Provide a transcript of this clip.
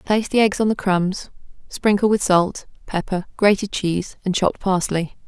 Place the eggs on the crumbs, sprinkle with salt, pepper, grated cheese and chopped parsley.